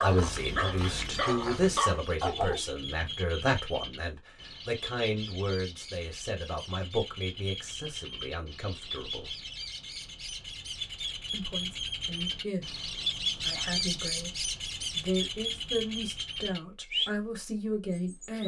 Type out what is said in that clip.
I was introduced to this celebrated person after that one, and the kind words they said about my book made me excessively uncomfortable. Points and gifts. I have you, Brave. There is the least doubt I will see you again